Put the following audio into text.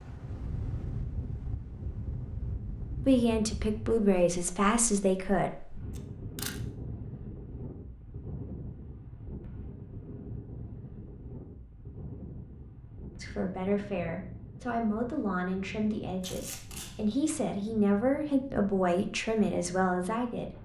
Began to pick blueberries as fast as they could. For a better fare. So I mowed the lawn and trimmed the edges, and he said he never had a boy trim it as well as I did.